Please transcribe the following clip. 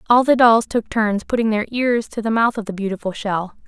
All the dolls took turns putting their ears to the mouth of the beautiful shell.